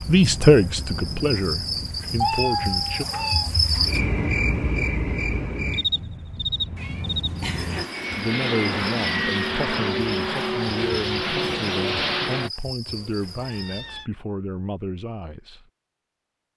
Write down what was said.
These Turks took a pleasure importing children. The mother is alarmed and pushing babies up in the air and catching them on the points of their bayonets before their mother's eyes.